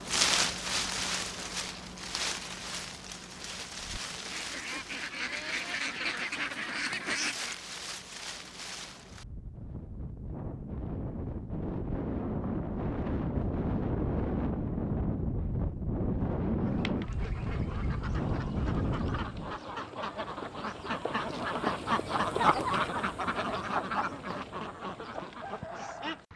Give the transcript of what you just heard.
(no speech)